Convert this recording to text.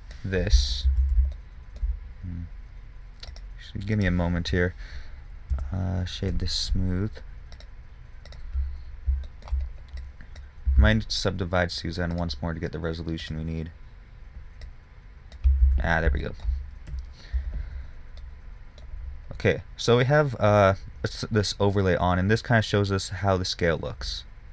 this. Actually, give me a moment here. Shade this smooth. Might need to subdivide Suzanne once more to get the resolution we need. There we go. Okay, so we have this overlay on, and this kind of shows us how the scale looks.